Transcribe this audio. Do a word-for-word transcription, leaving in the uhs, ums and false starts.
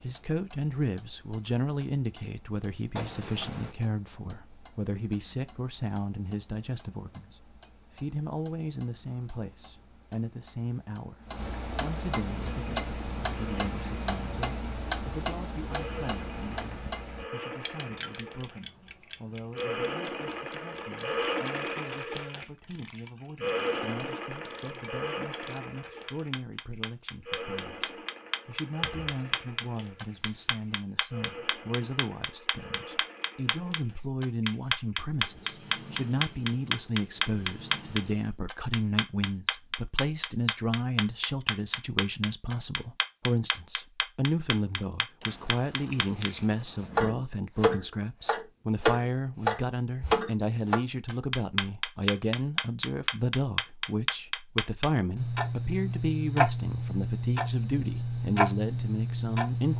His coat and ribs will generally indicate whether he be sufficiently cared for, whether he be sick or sound in his digestive organs. Feed him always in the same place, and at the same hour. Once a day is sufficient for the under six months old. If a dog be unfriendly in the beginning, he should decidedly be broken up, although if the urge is to possess him, and there is a fair opportunity of avoiding him, the magistrate said the dog must have an extraordinary predilection for fairies. He should not be allowed to drink water that has been standing in the sand, or is otherwise damaged. A dog employed in watching premises should not be needlessly exposed to the damp or cutting night winds, but placed in as dry and sheltered a situation as possible. For instance, a Newfoundland dog was quietly eating his mess of broth and broken scraps, when the fire was got under, and I had leisure to look about me. I again observed the dog, which, with the firemen, appeared to be resting from the fatigues of duty, and was led to make some inquiry